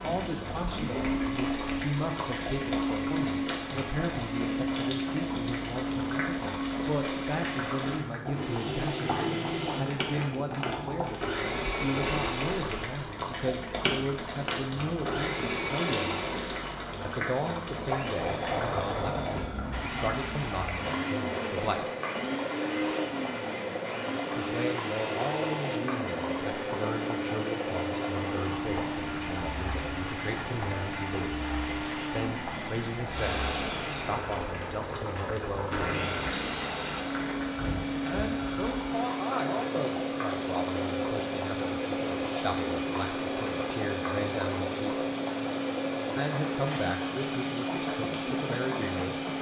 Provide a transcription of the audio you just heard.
All this oxygen he must have taken for points, and apparently the effect of increasing his ultimate capital. But that is the name I give to his passion. Had it been what he declared it to be, you would not know of it now, because there would have been no ability to tell you. At the dawn of the same day, he started from Nottingham in the light. His way lay all in the green past the learned of Sherwood Farms and very big, with a great canary he moved. Then, raising his step, stopped off and dealt him another blow in the nose. And so far I also, cried Robin, bursting out of the people, shouting with laughter until the tears ran down his cheeks, and had come back with his little coat to the Mary Greenwood,